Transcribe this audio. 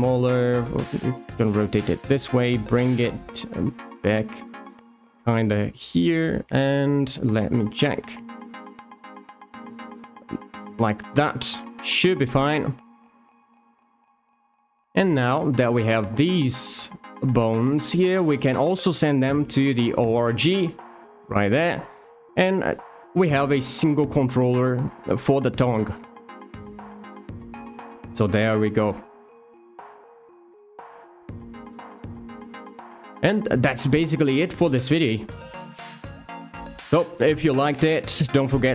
smaller. We're gonna rotate it this way, bring it back kind of here, and let me check. Like that should be fine. And now that we have these bones here, we can also send them to the ORG right there, and we have a single controller for the tongue. So there we go. And that's basically it for this video. So if you liked it, don't forget